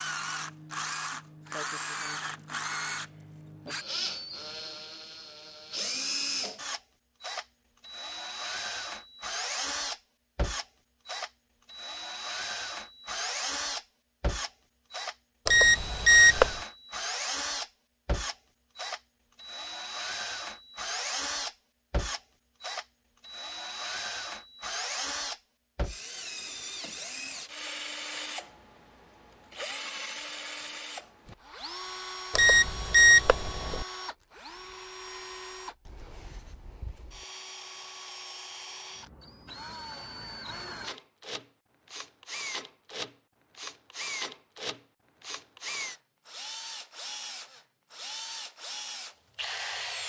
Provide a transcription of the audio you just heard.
(no speech)